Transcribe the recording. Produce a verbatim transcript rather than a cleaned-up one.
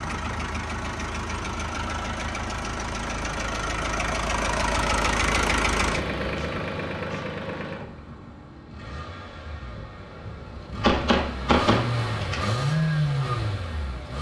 (no speech)